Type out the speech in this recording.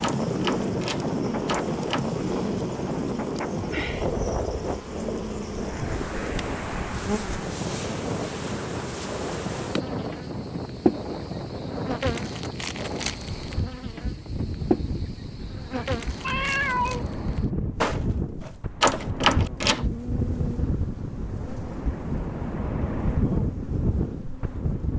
(no speech)